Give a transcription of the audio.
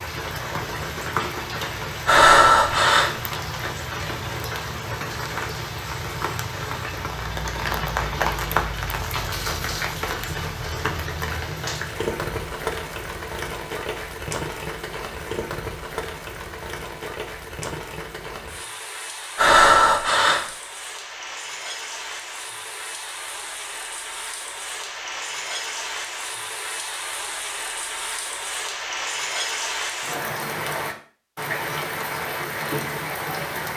(no speech)